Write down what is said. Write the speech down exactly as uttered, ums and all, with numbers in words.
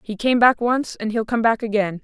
He came back once, and he'll come back again.